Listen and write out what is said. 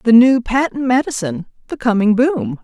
The new patent medicine, the coming boom.